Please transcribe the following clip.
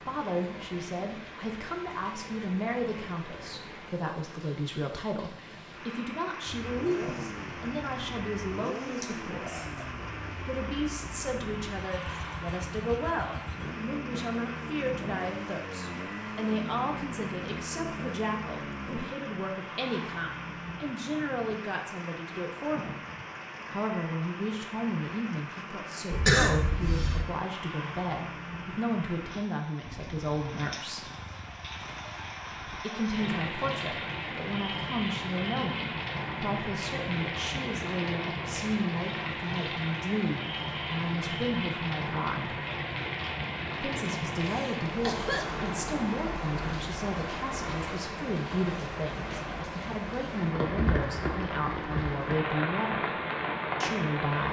"Father," she said, "I've come to ask you to marry the Countess," for that was the lady's real title. "If you do not, she will leave us, and then I shall be as lonely as before." For the beasts said to each other, "Let us dig a well, and then we shall not fear to die of thirst." And they all consented except the Jackal, who hated work of any kind, and generally got somebody to do it for him. However, when he reached home in the evening, he felt so ill he was obliged to go to bed, with no one to attend on him except his old nurse. It contains my portrait, but when I come she may know me, for I feel certain that she is the lady I have seen night after night in a dream, and I must win her for my bride. The princess was delighted to hear this, and still more pleased when she saw the castle, which was full of beautiful things, and had a great number of windows looking out upon the lovely blue water. She will die.